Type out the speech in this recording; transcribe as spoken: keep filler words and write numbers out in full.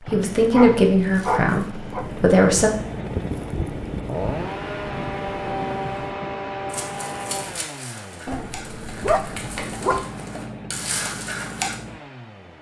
He was thinking of giving her a crown, but there were some...